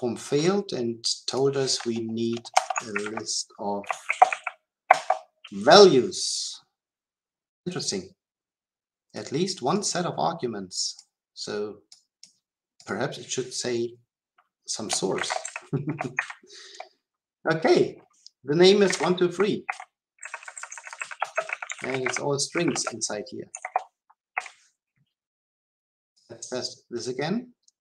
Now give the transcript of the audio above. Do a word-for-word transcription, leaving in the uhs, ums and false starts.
bomb failed and told us we need a list of values. Interesting. At least one set of arguments. So perhaps it should say some source. Okay, the name is one two three. And it's all strings inside here. Let's test this again.